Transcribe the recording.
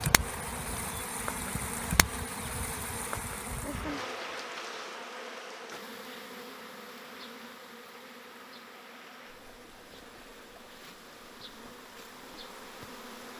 (no speech)